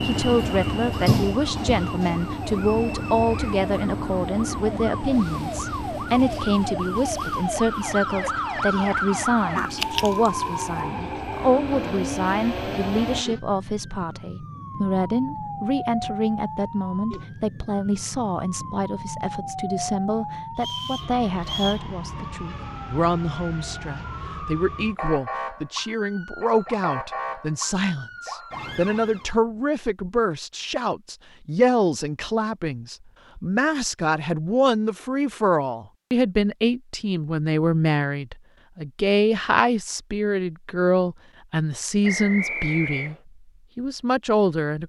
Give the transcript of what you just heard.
He told Riddler that he wished gentlemen to vote all together in accordance with their opinions, and it came to be whispered in certain circles that he had resigned, or was resigning, or would resign the leadership of his party. Muradin, re-entering at that moment, they plainly saw, in spite of his efforts to dissemble, that what they had heard was the truth. Run, Holmstrat. They were equal. The cheering broke out. Then silence. Then another terrific burst, shouts, yells, and clappings. Mascot had won the free-for-all. She had been 18 when they were married, a gay, high-spirited girl and the season's beauty. He was much older and